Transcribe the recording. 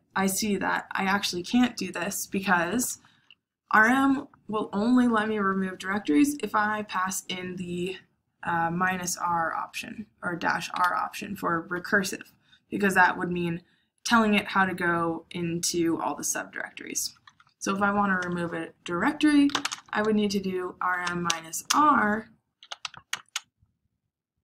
I see that I actually can't do this because RM will only let me remove directories if I pass in the -R option or -R option for recursive, because that would mean telling it how to go into all the subdirectories. So if I want to remove a directory, I would need to do RM -R